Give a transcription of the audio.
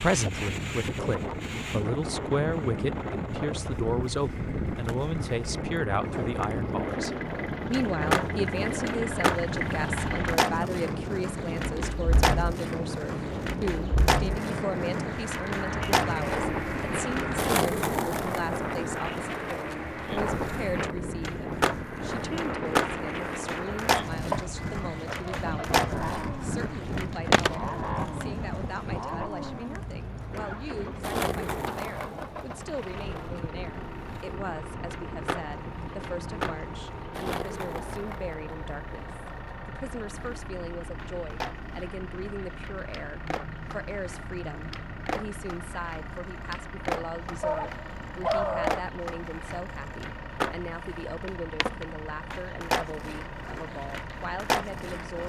Presently, with a click, a little square wicket that pierced the door was opened, and a woman's face peered out through the iron bars. Meanwhile, he advanced into the assemblage of guests under a battery of curious glances towards Madame de Morcerf, who, standing before a mantelpiece ornamented with flowers, had seen his sister from the glass place opposite the porch, and was prepared to receive him. She turned towards him with a serene smile just at the moment he was bowing to her. "Certainly," he replied at all, "seeing that without my title I should be nothing, while you, sacrificing the baron, would still remain a millionaire." It was, as we have said, the 1st of March, and the prisoner was soon buried in darkness. The prisoner's first feeling was of joy at again breathing the pure air, for air is freedom. But he soon sighed, for he passed before La Luxembourg, where he had that morning been so happy, and now through the open windows came the laughter and revelry of a ball. While he had been absorbed